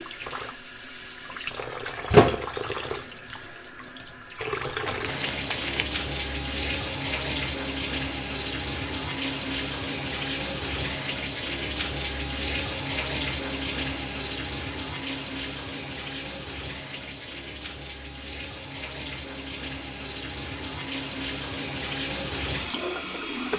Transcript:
(no speech)